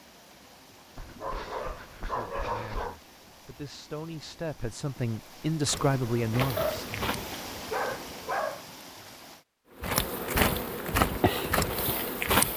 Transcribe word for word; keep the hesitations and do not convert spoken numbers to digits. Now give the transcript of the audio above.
But this stony step had something indescribably enormous.